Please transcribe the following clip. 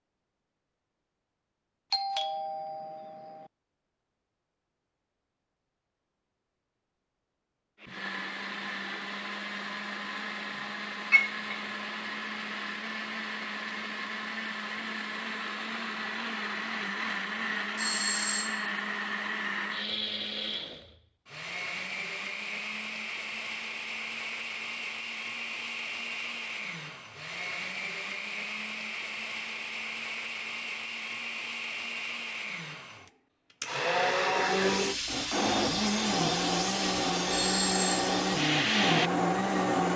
(no speech)